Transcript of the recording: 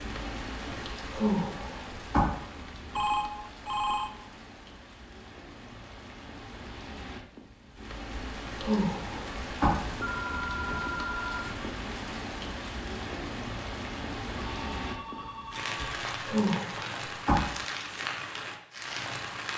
Oh.